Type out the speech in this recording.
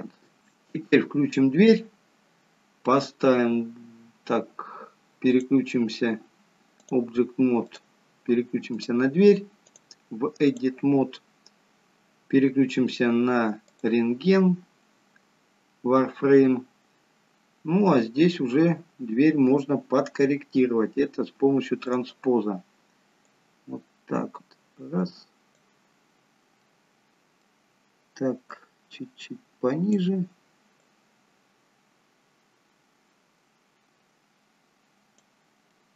Теперь включим дверь. Поставим так. Переключимся. Object Mode. Переключимся на дверь. В Edit Mode. Переключимся на рентген. Warframe. Ну а здесь уже дверь можно подкорректировать. Это с помощью транспоза. Вот так вот. Раз. Так, чуть-чуть пониже.